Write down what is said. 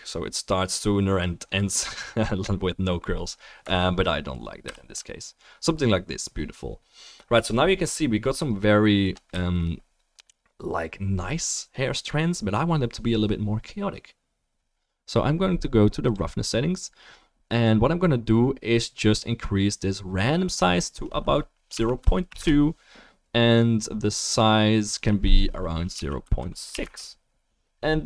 So it starts sooner and ends with no curls. But I don't like that in this case. Something like this, beautiful. Right, so now you can see we got some very like nice hair strands, but I want them to be a little bit more chaotic. So I'm going to go to the roughness settings, and what I'm going to do is just increase this random size to about 0.2, and the size can be around 0.6. And